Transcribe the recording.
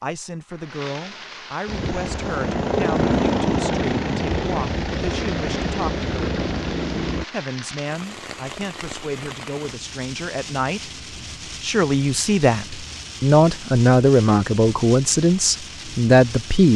I send for the girl. I request her to go down with you to the street and take a walk because you wish to talk to her. Heavens, man, I can't persuade her to go with a stranger at night. Surely you see that. Not another remarkable coincidence that the P